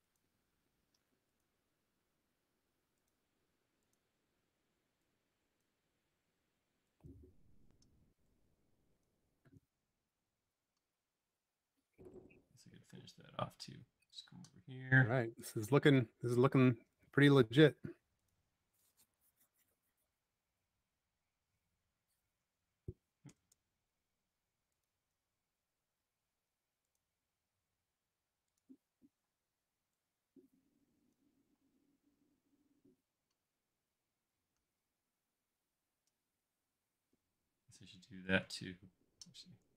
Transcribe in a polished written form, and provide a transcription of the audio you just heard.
I could finish that off too. Just come over here. All right, this is looking pretty legit. I should do that too. Let's see.